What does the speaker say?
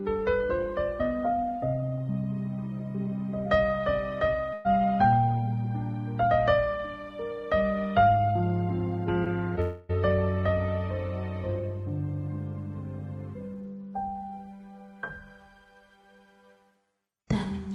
(no speech)